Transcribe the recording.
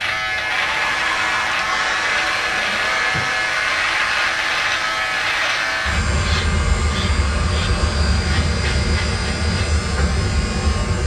(no speech)